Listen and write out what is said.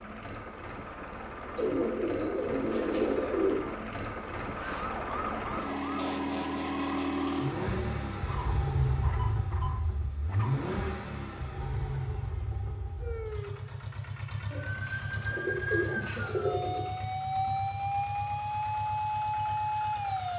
(no speech)